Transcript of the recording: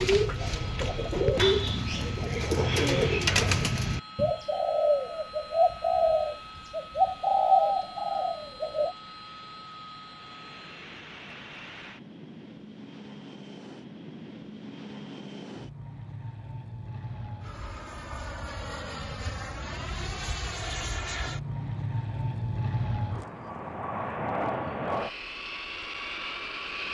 (no speech)